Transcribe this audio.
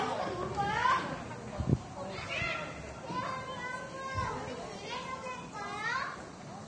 (no speech)